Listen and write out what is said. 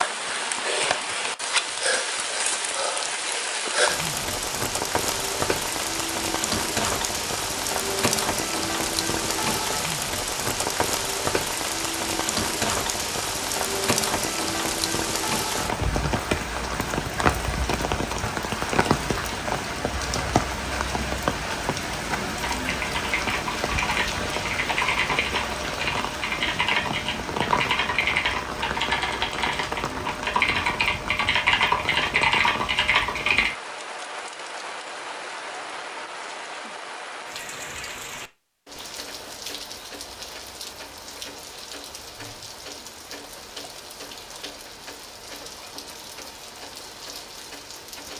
(no speech)